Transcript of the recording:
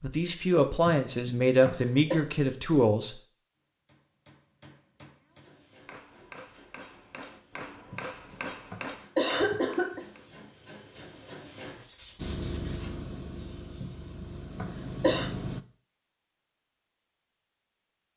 but these few appliances made up the meager kit of tools